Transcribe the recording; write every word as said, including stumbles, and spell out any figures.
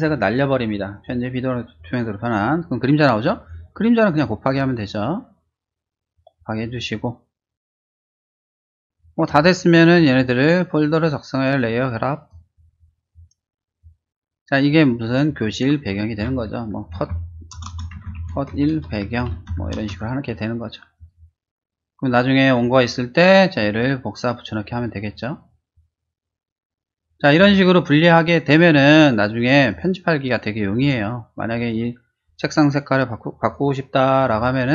색을 날려버립니다. 현재 비동적 투명도로 변환. 그럼 그림자 나오죠? 그림자는 그냥 곱하기 하면 되죠. 곱하기 해주시고, 뭐 다 됐으면은 얘네들을 폴더로 작성해 레이어 결합. 자, 이게 무슨 교실 배경이 되는 거죠. 뭐 컷, 컷 일 배경 뭐 이런 식으로 하게 되는 거죠. 그럼 나중에 원고가 있을 때 자, 얘를 복사 붙여넣기 하면 되겠죠. 자, 이런 식으로 분리하게 되면은 나중에 편집하기가 되게 용이해요. 만약에 이 책상 색깔을 바꾸, 바꾸고 싶다라고 하면은